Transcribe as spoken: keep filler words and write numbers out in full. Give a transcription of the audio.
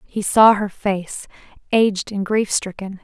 He saw her face, aged and grief-stricken,